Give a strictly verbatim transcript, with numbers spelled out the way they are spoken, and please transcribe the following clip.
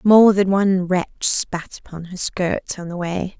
More than one wretch spat upon her skirts on the way.